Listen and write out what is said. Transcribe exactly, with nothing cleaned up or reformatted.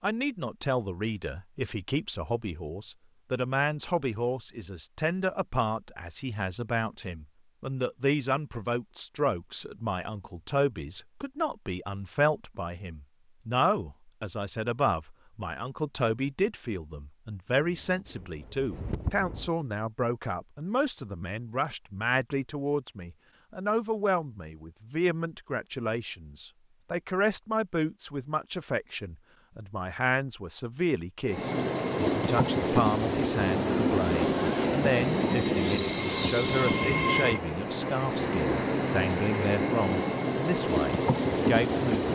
I need not tell the reader, if he keeps a hobby horse, that a man's hobby horse is as tender a part as he has about him, and that these unprovoked strokes at my Uncle Toby's could not be unfelt by him. No, as I said above, my Uncle Toby did feel them, and very sensibly too. Council now broke up, and most of the men rushed madly towards me, and overwhelmed me with vehement gratulations. They caressed my boots with much affection, and my hands were severely kissed. He touched the palm of his hand with the blade, and then, lifting it, showed her a thin shaving of scarf skin dangling therefrom, in this way, gave movement